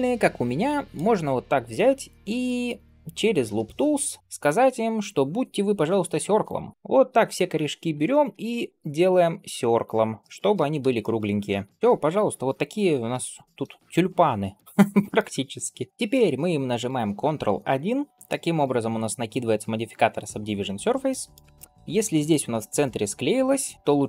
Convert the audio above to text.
как у меня, можно вот так взять и через Loop Tools сказать им, что будьте вы, пожалуйста, circle'ом. Вот так все корешки берем и делаем circle'ом, чтобы они были кругленькие. Все, пожалуйста, вот такие у нас тут тюльпаны практически. Теперь мы им нажимаем Ctrl-1. Таким образом у нас накидывается модификатор Subdivision Surface. Если здесь у нас в центре склеилось, то лучше